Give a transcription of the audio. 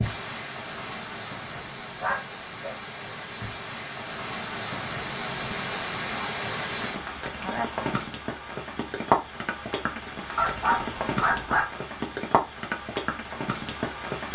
(no speech)